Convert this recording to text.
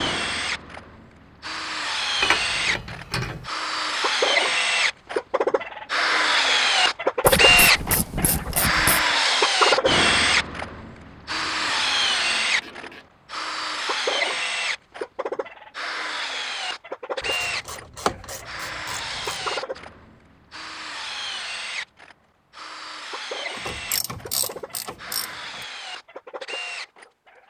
(no speech)